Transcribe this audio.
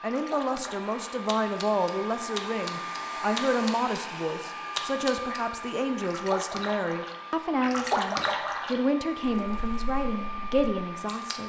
And in the lustre most divine of all, the lesser ring, I heard a modest voice, such as perhaps the angel's was to Mary. Half an hour since, Midwinter came in from his writing, giddy and exhausted.